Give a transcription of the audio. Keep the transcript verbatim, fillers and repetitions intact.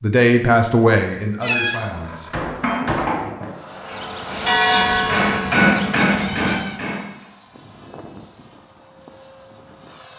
The day passed away in utter silence.